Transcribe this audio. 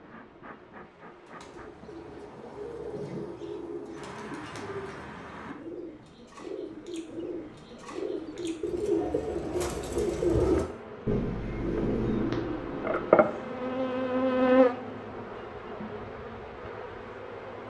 (no speech)